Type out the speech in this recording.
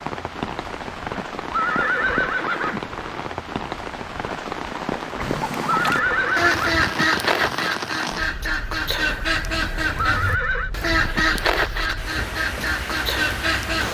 (no speech)